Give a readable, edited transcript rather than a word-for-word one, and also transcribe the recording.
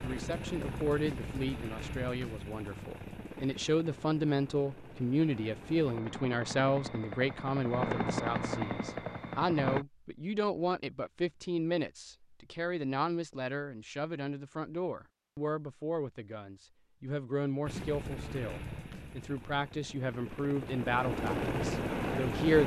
The reception afforded the fleet in Australia was wonderful, and it showed the fundamental community of feeling between ourselves and the great Commonwealth of the South Seas. I know, but you don't want it but 15 minutes to carry the anonymous letter and shove it under the front door. You were before with the guns. You have grown more skillful still, and through practice you have improved in battle tactics. Though here